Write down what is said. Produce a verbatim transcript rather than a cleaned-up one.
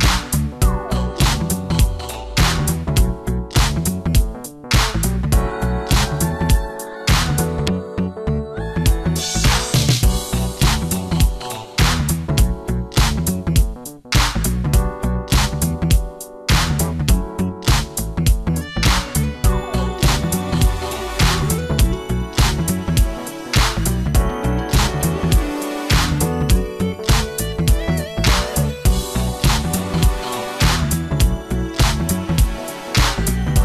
(no speech)